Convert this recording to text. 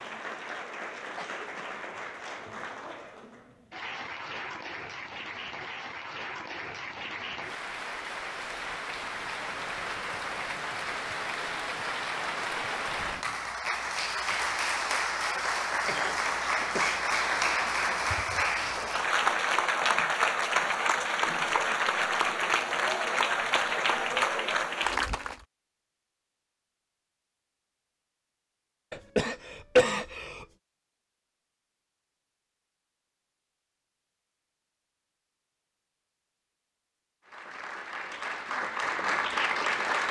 (no speech)